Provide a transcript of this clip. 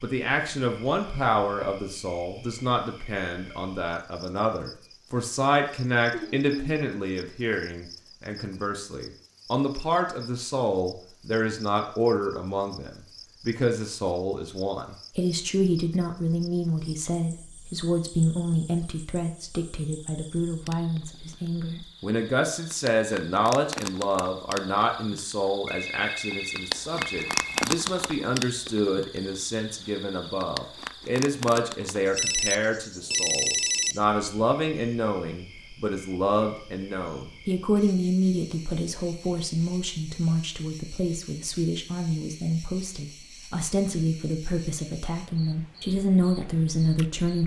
but the action of one power of the soul does not depend on that of another. For sight can act independently of hearing, and conversely. On the part of the soul, there is not order among them, because the soul is one. It is true he did not really mean what he said, his words being only empty threats dictated by the brutal violence of his anger. When Augustine says that knowledge and love are not in the soul as accidents in the subject, this must be understood in the sense given above, inasmuch as they are compared to the soul, not as loving and knowing, but as loved and known. He accordingly immediately put his whole force in motion to march toward the place where the Swedish army was then posted, ostensibly for the purpose of attacking them. She doesn't know that there is another turning